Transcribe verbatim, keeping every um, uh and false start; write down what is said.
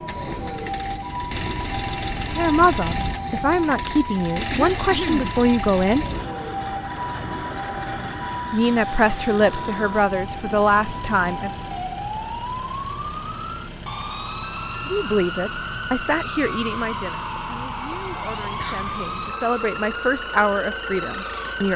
Karamazov, if I am not keeping you, one question before you go in. Nina pressed her lips to her brother's for the last time. Can you believe it? I sat here eating my dinner and was nearly ordering champagne to celebrate my first hour of freedom.